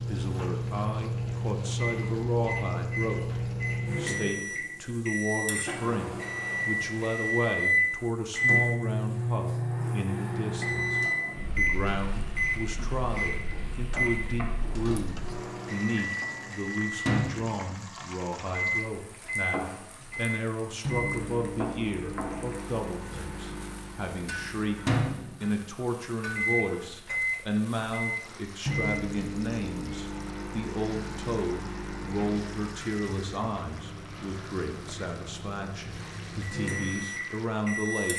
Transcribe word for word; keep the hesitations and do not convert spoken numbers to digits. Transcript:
is the word I, caught sight of a rawhide rope, stake to the water's brink, which led away toward a small round hut in the distance. The ground was trodden into a deep groove beneath the loosely drawn rawhide rope. Now, an arrow struck above the ear of Doublefist, having shrieked in a torturing voice and mouthed extravagant names. The old toad rolled her tearless eyes with great satisfaction. The teepees around the lake